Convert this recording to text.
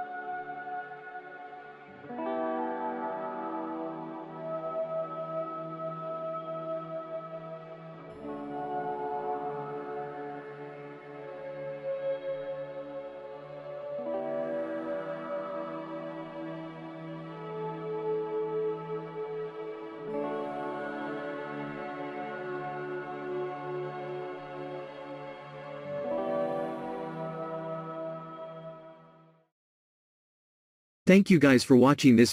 Thank you guys for watching this